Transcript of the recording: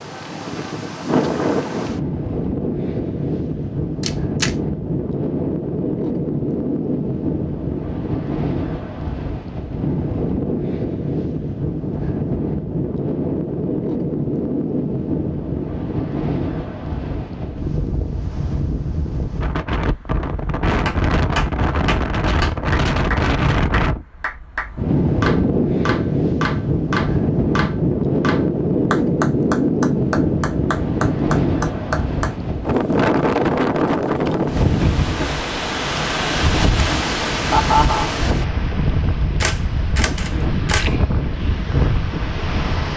(no speech)